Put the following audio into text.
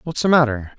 What's the matter?